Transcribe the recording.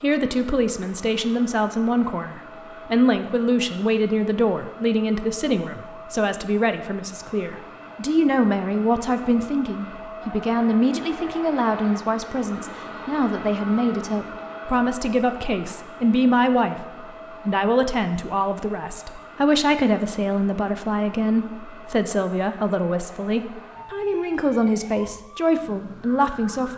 Here the two policemen stationed themselves in one corner, and Link with Lucian waited near the door leading into the sitting room, so as to be ready for Mrs. Clear. "Do you know, Mary, what I've been thinking?" he began, immediately thinking aloud in his wife's presence, now that they had made it up. "Promise to give up Case and be my wife, and I will attend to all of the rest." "I wish I could have a sail in the Butterfly again," said Sylvia, a little wistfully. Finding wrinkles on his face, joyful and laughing softly.